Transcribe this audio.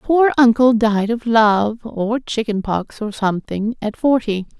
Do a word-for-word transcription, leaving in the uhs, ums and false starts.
Poor uncle died of love or chicken pox or something at forty.